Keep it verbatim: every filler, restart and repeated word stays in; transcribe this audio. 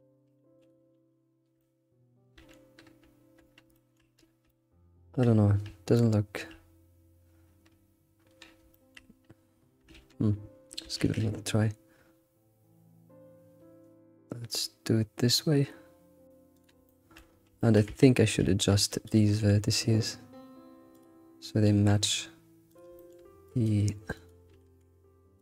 I don't know, it doesn't look... Hmm, let's give it another try. Let's do it this way. And I think I should adjust these vertices so they match the